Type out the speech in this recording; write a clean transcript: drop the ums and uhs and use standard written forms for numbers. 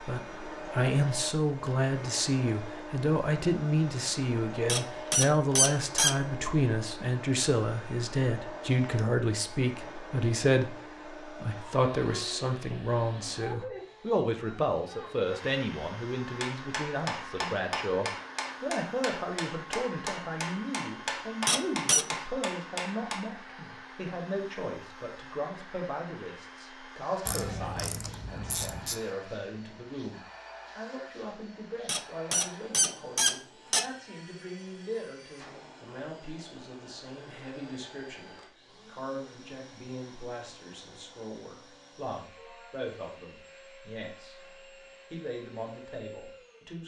But I am so glad to see you, and though I didn't mean to see you again, now the last tie between us and Drusilla is dead. Jude could hardly speak, but he said, I thought there was something wrong, Sue. We always repulse at first anyone who intervenes between us, said Bradshaw. When I heard how you had torn it up, I knew that the pearls had not met me. He had no choice but to grasp her by the wrists, cast her aside, and step clear of her into the room. I locked you up into bed while I was waiting for you. That seemed to bring you nearer to me. The mouthpiece was of the same heavy description, carved with Jacobean blasters and scrollwork. Long, both of them. Yes. He laid them on the table. 2